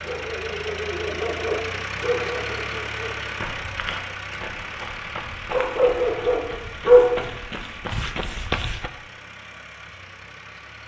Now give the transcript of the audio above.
(no speech)